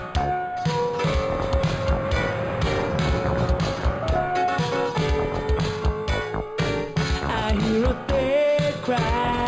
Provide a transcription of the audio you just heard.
(no speech)